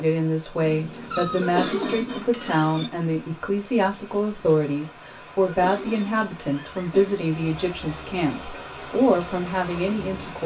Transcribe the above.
in this way that the magistrates of the town and the ecclesiastical authorities forbade the inhabitants from visiting the Egyptians' camp or from having any intercourse